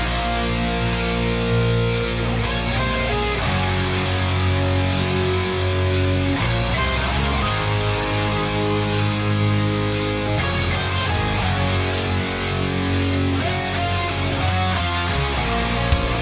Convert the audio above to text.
(no speech)